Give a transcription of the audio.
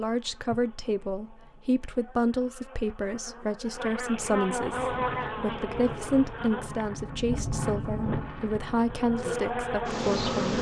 large covered table, heaped with bundles of papers, registers and summonses, with magnificent inkstands of chased silver, and with high candlesticks at the four corners.